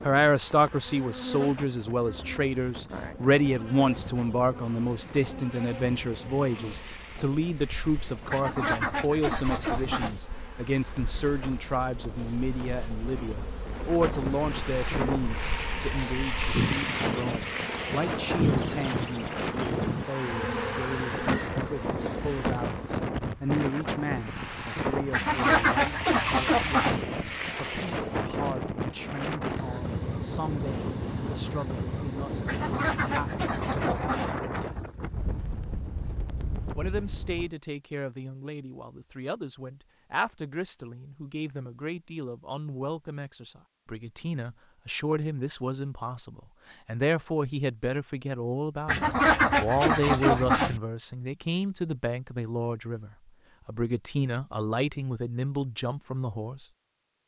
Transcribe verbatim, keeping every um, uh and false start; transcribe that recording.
Her aristocracy were soldiers as well as traders, ready at once to embark on the most distant and adventurous voyages, to lead the troops of Carthage on toilsome expeditions against insurgent tribes of Numidia and Libya, or to launch their triremes to engage the fleets of Rome. Light shields hang against the shields of foes, and the girdles of their equipments are full of arrows, and near each man are three or four light stout lances, for people are hardy and trained in arms, and some day the struggle between us and them will have to be life or death. One of them stayed to take care of the young lady, while the three others went after Gristaline, who gave them a great deal of unwelcome exercise. Brigantina assured him this was impossible, and therefore he had better forget all about it. While they were thus conversing, they came to the bank of a large river. Abrigatina, alighting with a nimble jump from the horse,